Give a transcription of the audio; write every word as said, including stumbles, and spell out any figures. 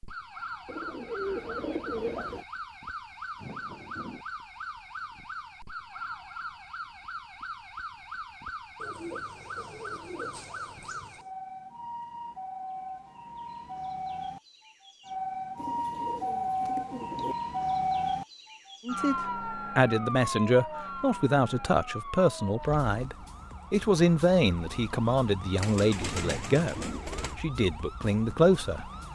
added the messenger, not without a touch of personal pride. It was in vain that he commanded the young lady to let go. She did but cling the closer,